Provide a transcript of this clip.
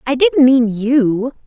I didn't mean you.